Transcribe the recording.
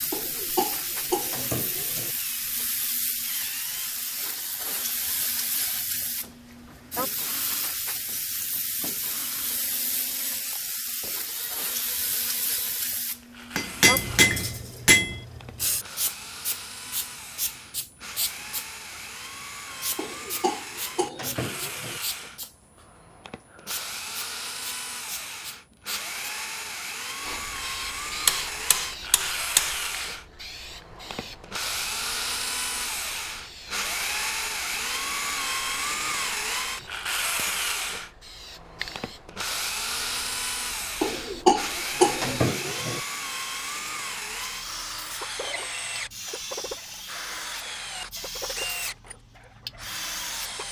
(no speech)